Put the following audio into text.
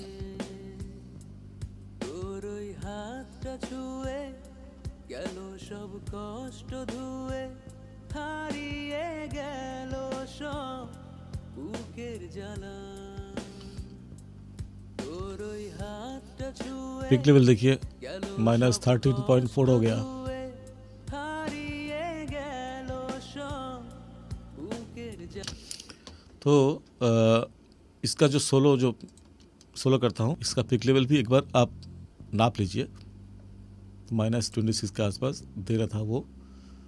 তোর ওই হাতটা ছুঁয়ে গেল সব কষ্ট ধুয়ে, হারিয়ে গেল সব বুকের জ্বালা। তোর ওই হাতটা ছুঁয়ে पिक लेवल देखिए -13.4 हो गया। तो इसका जो सोलो करता हूँ, इसका पिक लेवल भी एक बार आप नाप लीजिए। -26 के आसपास दे रहा था वो।